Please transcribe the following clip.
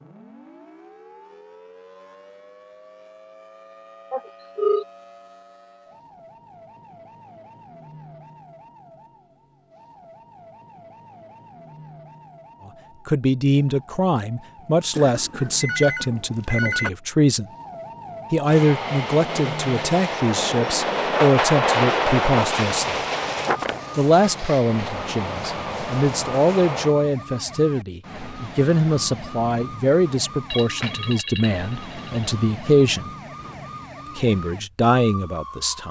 Could be deemed a crime, much less could subject him to the penalty of treason. He either neglected to attack these ships or attempted it preposterously. The last Parliament of James, amidst all their joy and festivity, had given him a supply very disproportioned to his demand and to the occasion. Cambridge, dying about this time,